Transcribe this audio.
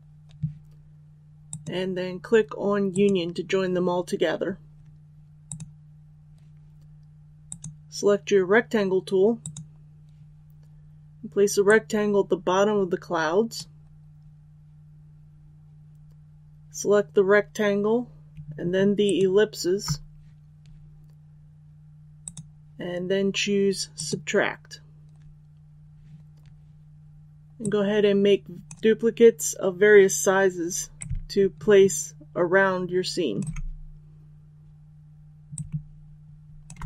and then click on Union to join them all together. Select your rectangle tool and place a rectangle at the bottom of the clouds. Select the rectangle and then the ellipses, and then choose Subtract. And go ahead and make duplicates of various sizes to place around your scene.